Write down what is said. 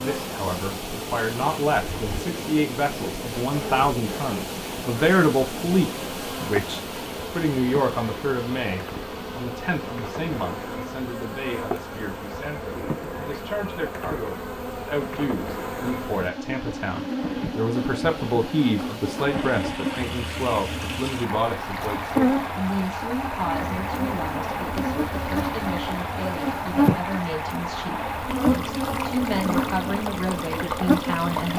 This, however, required not less than 68 vessels of 1,000 tons, a veritable fleet, which, quitting New York on the 3rd of May, on the 10th of the same month, ascended the Bay of Espiritu Santo and discharged their cargo without dues in the port at Tampa Town. There was a perceptible heave of the slight breast that faintly swelled the flimsy bodice of white silk. And the ensuing pause makes you realize that this was the first admission of failure he had ever made to his chief. 2 men were covering the roadway between town and